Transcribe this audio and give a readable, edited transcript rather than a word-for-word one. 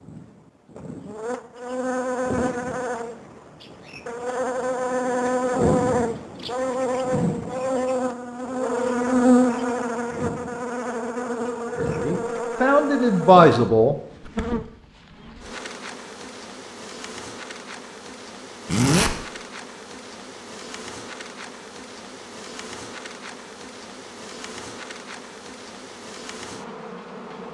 Found it advisable